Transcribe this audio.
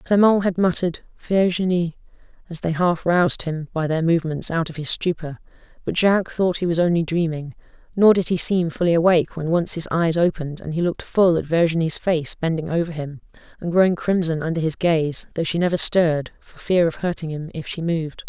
Clement had muttered "Virginie" as they half roused him by their movements out of his stupor, but Jacques thought he was only dreaming, nor did he seem fully awake when once his eyes opened and he looked full at Virginie's face bending over him, and growing crimson under his gaze, though she never stirred, for fear of hurting him if she moved.